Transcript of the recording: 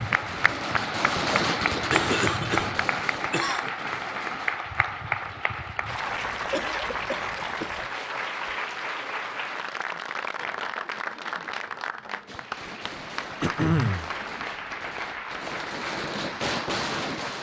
(no speech)